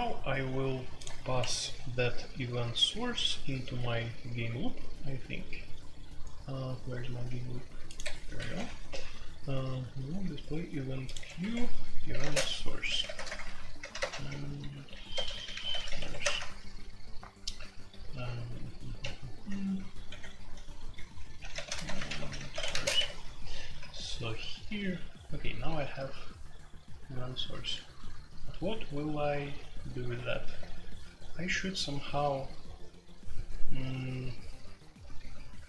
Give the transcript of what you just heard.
Now I will pass that event source into my game loop, I think. Where's my game loop? There we go. We'll display event queue, event source. So here, okay, now I have event source. But what will I do with that? I should somehow